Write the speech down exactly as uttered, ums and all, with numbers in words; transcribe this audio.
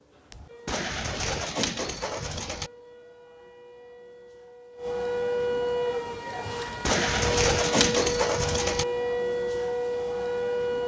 (no speech)